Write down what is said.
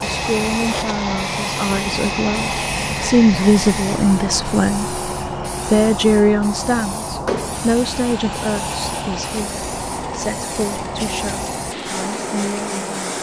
Steering in parallel to his eyes or glow, seems visible in this flame. There Geryon stands. No stage of earth is here, set forth to show how new